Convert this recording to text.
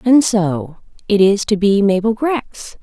And so, it is to be Mabel Grex.